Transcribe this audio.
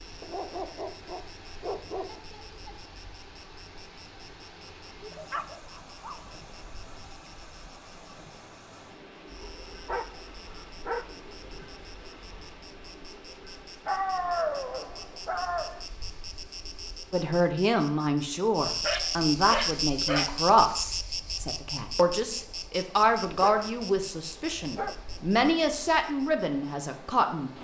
Would hurt him, I'm sure, and that would make him cross, said the cat. Gorgeous, if I regard you with suspicion, many a satin ribbon has a cotton